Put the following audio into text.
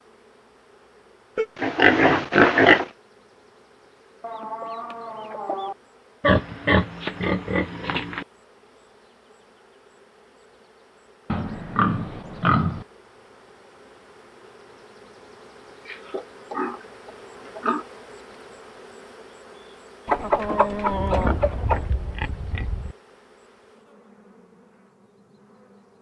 (no speech)